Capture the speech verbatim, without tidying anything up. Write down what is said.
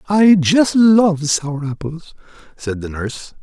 "I just love sour apples," said the nurse.